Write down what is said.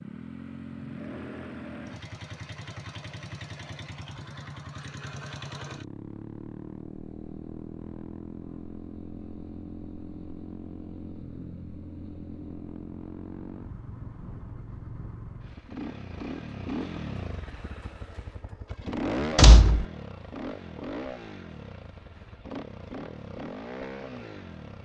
(no speech)